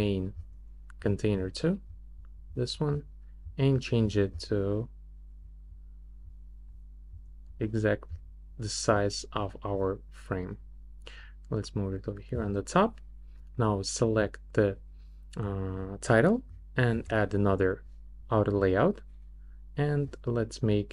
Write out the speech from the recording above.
main container 2, this one, and change it to exact the size of our frame. Let's move it over here on the top. Now select the title and add another outer layout, and let's make